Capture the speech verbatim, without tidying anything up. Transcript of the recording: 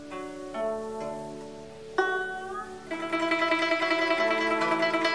(no speech)